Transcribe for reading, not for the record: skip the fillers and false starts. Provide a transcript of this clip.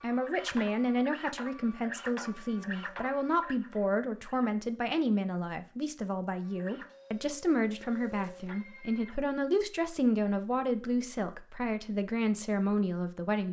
I am a rich man, and I know how to recompense those who please me, but I will not be bored or tormented by any man alive, least of all by you." She had just emerged from her bathroom, and had put on a loose dressing gown of wadded blue silk prior to the grand ceremonial of the wedding.